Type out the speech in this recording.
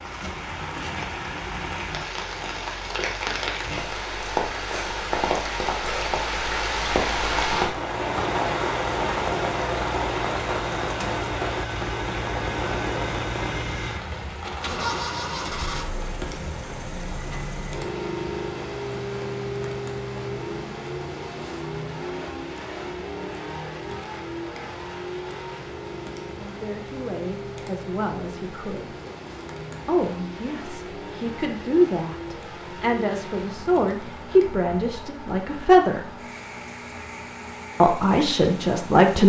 There he lay as well as he could. Oh, yes, he could do that, and as for the sword, he brandished it like a feather. "Now I should just like to